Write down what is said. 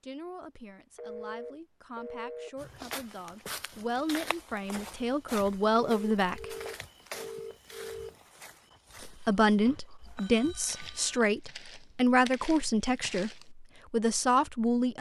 General appearance, a lively, compact, short-covered dog, well-knit in frame with tail curled well over the back. Abundant, dense, straight, and rather coarse in texture, with a soft, woolly